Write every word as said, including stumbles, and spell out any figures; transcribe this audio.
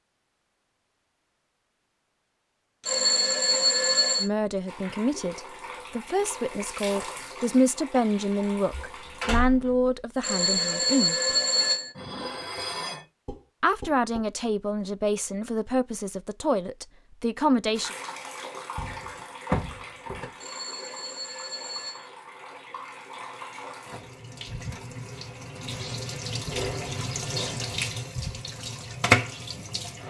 Murder had been committed. The first witness called was Mister Benjamin Rook, landlord of the Hand in Hand Inn. After adding a table and a basin for the purposes of the toilet, the accommodation